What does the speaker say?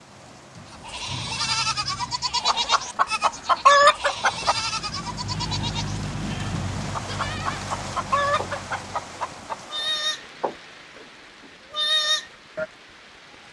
(no speech)